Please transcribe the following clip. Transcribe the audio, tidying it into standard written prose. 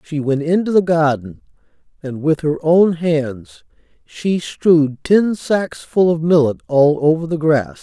She went into the garden, and with her own hands she strewed 10 sacks full of millet all over the grass.